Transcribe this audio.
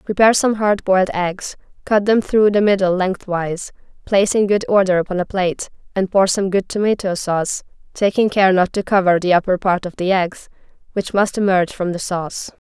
Prepare some hard-boiled eggs. Cut them through the middle lengthwise. Place in good order upon a plate, and pour some good tomato sauce, taking care not to cover the upper part of the eggs, which must emerge from the sauce.